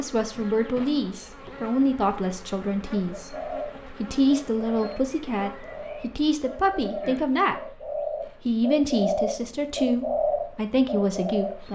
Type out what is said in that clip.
This was Roberto Lee's "For Only Thoughtless Children Tease." He teased the little pussycat, he teased the puppy, think of that! He even teased his sister too. I think he was a goop.